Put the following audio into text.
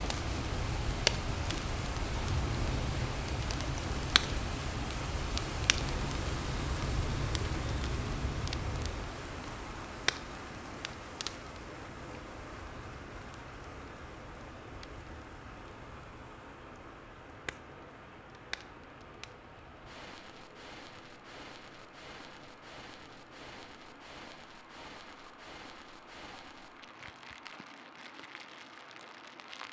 (no speech)